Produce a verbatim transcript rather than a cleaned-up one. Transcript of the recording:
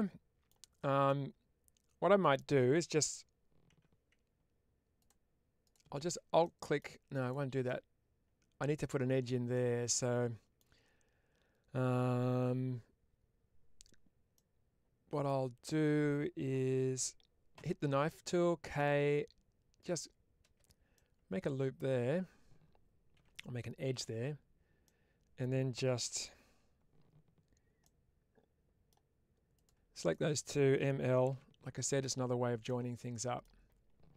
Um, what I might do is just, I'll just alt click. No, I won't do that. I need to put an edge in there. So um, what I'll do is hit the knife tool, K, just make a loop there. I'll make an edge there. And then just select those two, M L. Like I said, it's another way of joining things up.